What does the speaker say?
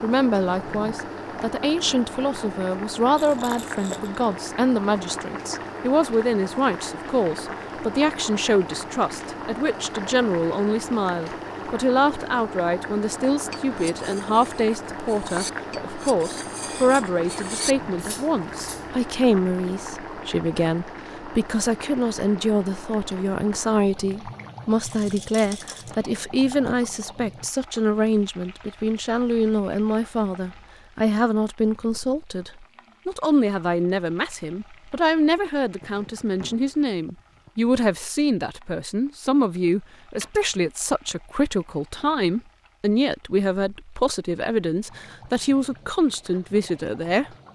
Remember, likewise, that the ancient philosopher was rather a bad friend of the gods and the magistrates. He was within his rights, of course, but the action showed distrust, at which the general only smiled. But he laughed outright when the still stupid and half-dazed porter, of course, corroborated the statement at once. "I came, Maurice," she began, "because I could not endure the thought of your anxiety. Must I declare that if even I suspect such an arrangement between Chanlouineau and my father, I have not been consulted? Not only have I never met him, but I have never heard the Countess mention his name. You would have seen that person, some of you, especially at such a critical time, and yet we have had positive evidence that he was a constant visitor there.